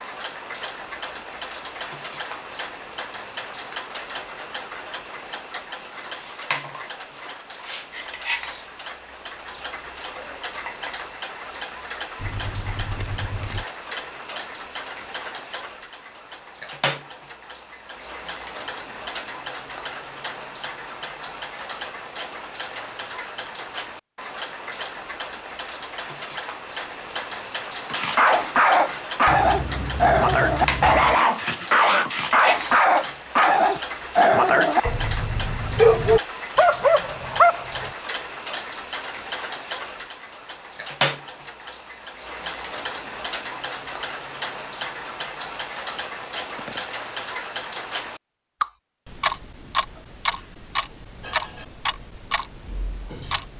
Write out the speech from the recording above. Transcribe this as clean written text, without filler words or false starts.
(no speech)